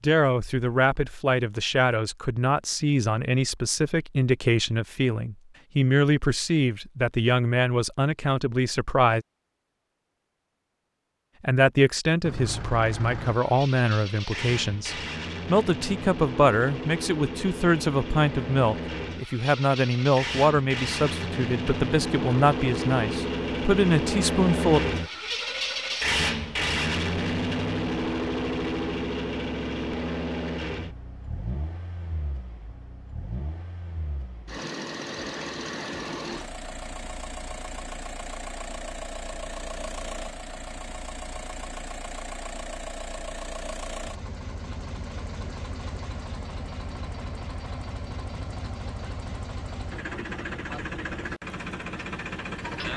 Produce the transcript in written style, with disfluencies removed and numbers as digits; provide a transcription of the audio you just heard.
Darrow, through the rapid flight of the shadows, could not seize on any specific indication of feeling. He merely perceived that the young man was unaccountably surprised, and that the extent of his surprise might cover all manner of implications. Melt a teacup of butter, mix it with 2/3 of a pint of milk. If you have not any milk, water may be substituted, but the biscuit will not be as nice. Put in a teaspoonful of...